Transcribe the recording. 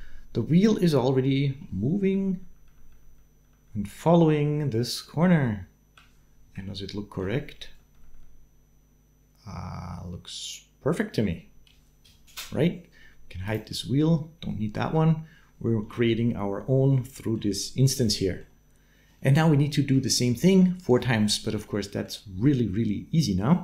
The wheel is already moving and following this corner. And does it look correct? Looks perfect to me, right? We can hide this wheel, don't need that one. We're creating our own through this instance here. And now we need to do the same thing 4 times, but of course that's really, really easy now.